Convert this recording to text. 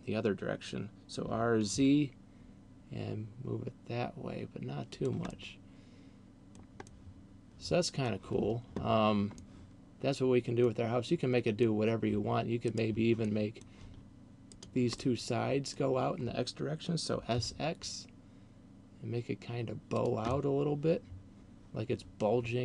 the other direction. So RZ, and move it that way, but not too much. So that's kind of cool. That's what we can do with our house. You can make it do whatever you want. You could maybe even make these two sides go out in the X direction, so SX, and make it kind of bow out a little bit, like it's bulging